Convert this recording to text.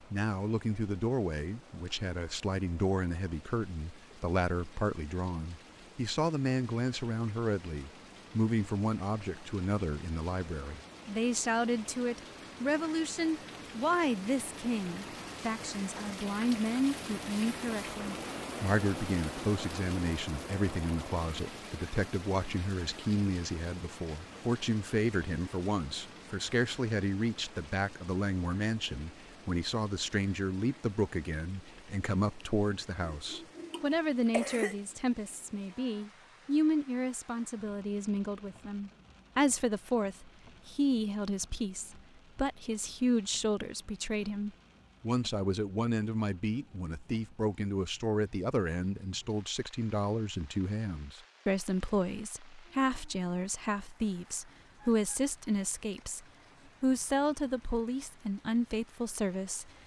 Now, looking through the doorway, which had a sliding door and a heavy curtain, the latter partly drawn, he saw the man glance around hurriedly, moving from one object to another in the library. They shouted to it, "Revolution? Why this king? Factions are blind men who aim correctly." Margaret began a close examination of everything in the closet, the detective watching her as keenly as he had before. Fortune favored him for once, for scarcely had he reached the back of the Langmore mansion when he saw the stranger leap the brook again and come up towards the house. Whatever the nature of these tempests may be, human irresponsibility is mingled with them. As for the fourth, he held his peace, but his huge shoulders betrayed him. Once I was at one end of my beat when a thief broke into a store at the other end and stole $16 and 2 hams. There's employees, half jailers, half thieves, who assist in escapes, who sell to the police an unfaithful service,